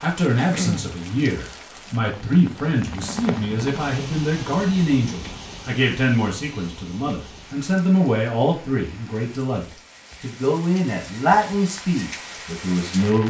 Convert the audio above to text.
After an absence of a year, my 3 friends received me as if I had been their guardian angel. I gave 10 more sequins to the mother, and sent them away, all 3, in great delight. To go in at lightning speed, but there was no